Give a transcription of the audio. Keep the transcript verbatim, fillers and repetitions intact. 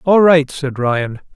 "All right," said Ryan.